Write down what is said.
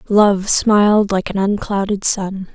Love smiled like an unclouded sun.